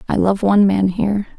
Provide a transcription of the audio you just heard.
I love one man here.